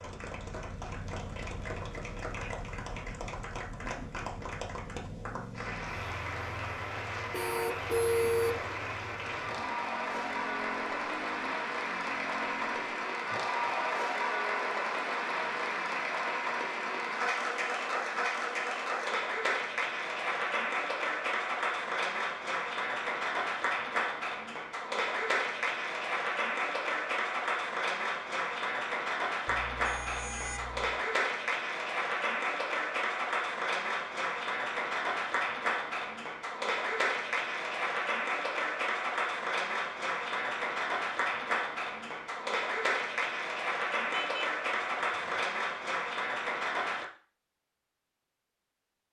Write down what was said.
(no speech)